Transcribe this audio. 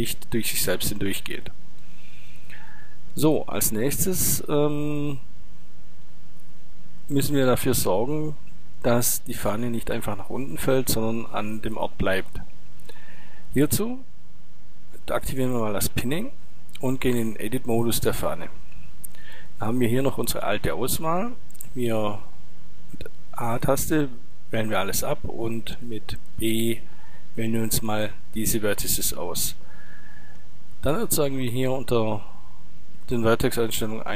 nicht durch sich selbst hindurchgeht. So, als nächstes müssen wir dafür sorgen, dass die Fahne nicht einfach nach unten fällt, sondern an dem Ort bleibt. Hierzu aktivieren wir mal das Pinning und gehen in den Edit-Modus der Fahne. Da haben wir hier noch unsere alte Auswahl. Wir mit A-Taste wählen wir alles ab und mit B wählen wir uns mal diese Vertices aus. Dann erzeugen wir hier unter den Vertex-Einstellungen